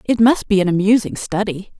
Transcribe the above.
It must be an amusing study.